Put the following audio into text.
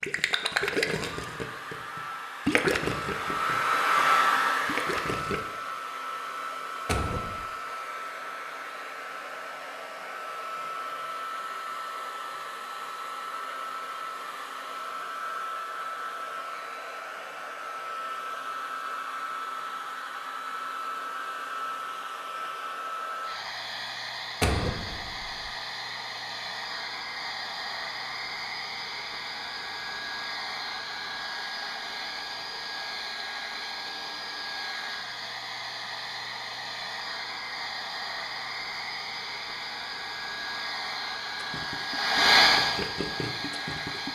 (no speech)